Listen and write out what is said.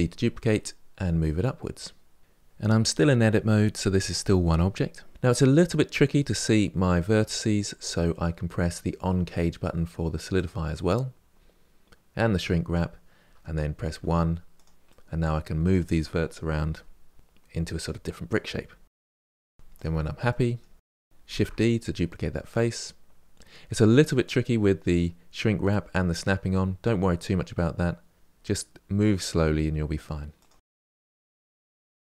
to duplicate and move it upwards. And I'm still in edit mode, so this is still one object. Now it's a little bit tricky to see my vertices, so I can press the on cage button for the solidify as well, and the shrink wrap, and then press 1, and now I can move these verts around into a sort of different brick shape. Then when I'm happy, Shift D to duplicate that face. It's a little bit tricky with the shrink wrap and the snapping on. Don't worry too much about that. Just move slowly and you'll be fine.